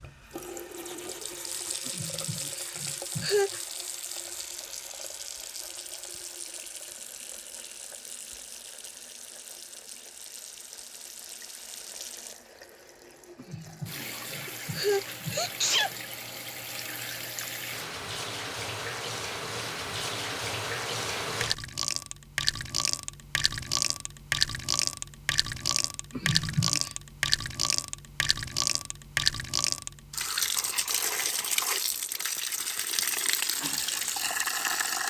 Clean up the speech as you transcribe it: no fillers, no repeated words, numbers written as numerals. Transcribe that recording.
(no speech)